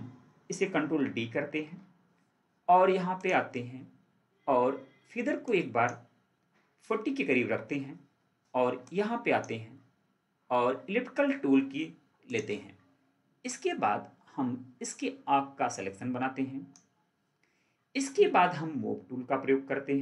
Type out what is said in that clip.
इसे control D करते हैं और यहाँ पे आते हैं और फीडर को एक बार 40 के करीब रखते हैं और यहाँ पे आते हैं और इलेक्ट्रिकल टूल की लेते हैं। इसके बाद हम इसके आर्क का सिलेक्शन बनाते हैं। इसके बाद हम मूव टूल का प्रयोग करते हैं।